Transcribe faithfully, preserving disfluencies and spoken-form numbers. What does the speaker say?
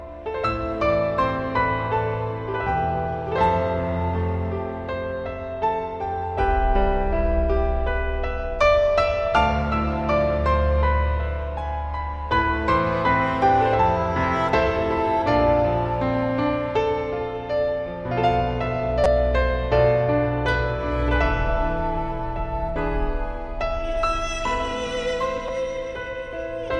(no speech)